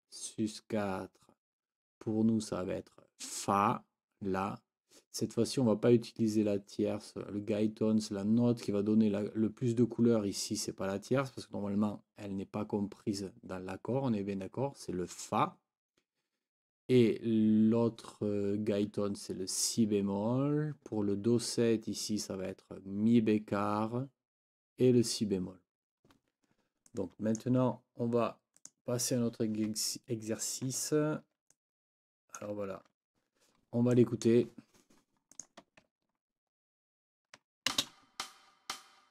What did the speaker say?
sus 4. Pour nous, ça va être Fa, La. Cette fois-ci, on ne va pas utiliser la tierce, le guide-tones, la note qui va donner le plus de couleurs ici, ce n'est pas la tierce, parce que normalement, elle n'est pas comprise dans l'accord, on est bien d'accord, c'est le Fa. Et l'autre guide-tone, c'est le Si bémol. Pour le Do7, ici, ça va être Mi bécard et le Si bémol. Donc maintenant, on va passer à notre exercice. Alors voilà, on va l'écouter.